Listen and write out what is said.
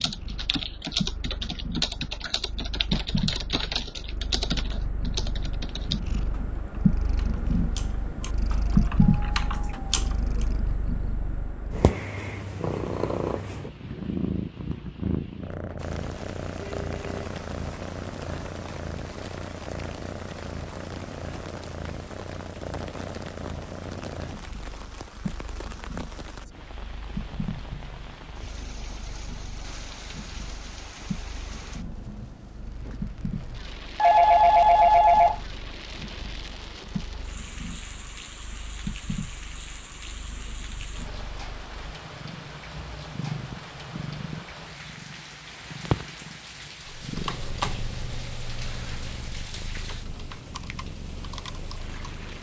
(no speech)